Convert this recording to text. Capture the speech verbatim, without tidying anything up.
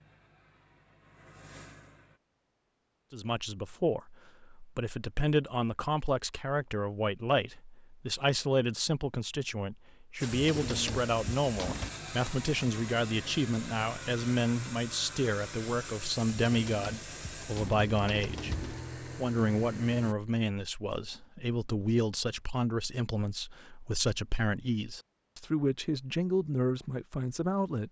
as much as before, but if it depended on the complex character of white light, this isolated simple constituent should be able to spread out no more. Mathematicians regard the achievement now as men might stare at the work of some demigod of a bygone age, wondering what manner of man this was, able to wield such ponderous implements with such apparent ease, through which his jangled nerves might find some outlet.